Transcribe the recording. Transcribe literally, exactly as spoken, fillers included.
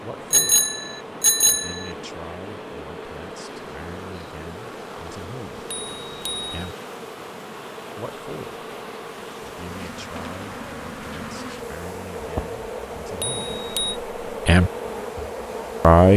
What for? Didn't you try your pets to marry me again? And to whom? Yeah. What for? Didn't you try your pets to marry me again? And to whom? And try